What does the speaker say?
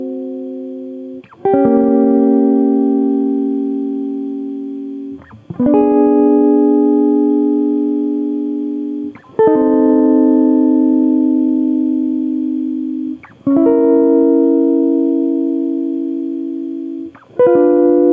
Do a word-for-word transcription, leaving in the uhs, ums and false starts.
(no speech)